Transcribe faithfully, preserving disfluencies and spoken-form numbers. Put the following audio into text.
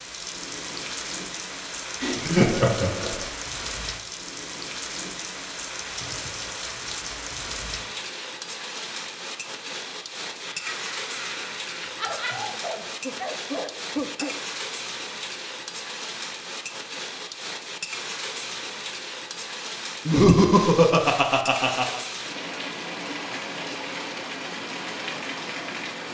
(no speech)